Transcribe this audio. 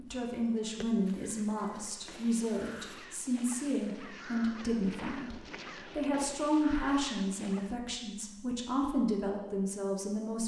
of English women is modest, reserved, sincere, and dignified. They have strong passions and affections, which often develop themselves in the most